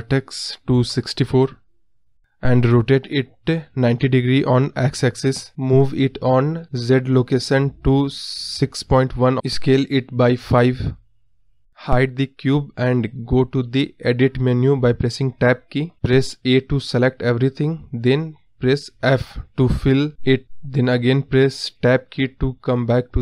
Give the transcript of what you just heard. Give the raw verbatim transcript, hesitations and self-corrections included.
vertex to sixty-four and rotate it ninety degree on x-axis. Move it on Z location to six point one. Scale it by five. Hide the cube and go to the edit menu by pressing tab key. Press A to select everything, then press F to fill it, then again press tab key to come back to